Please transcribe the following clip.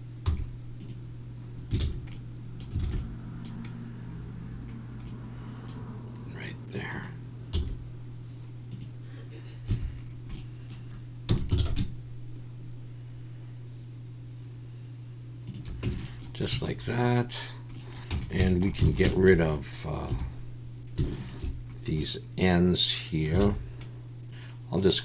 Right there. Just like that. And we can get rid of these ends here. I'll just